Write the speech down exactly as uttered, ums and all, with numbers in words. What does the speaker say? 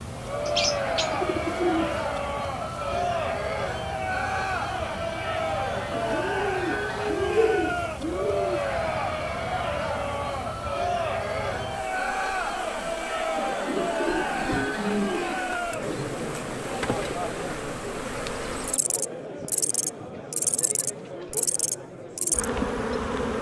(no speech)